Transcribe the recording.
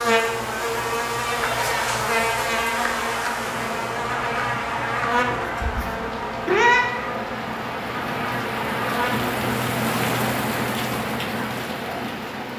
(no speech)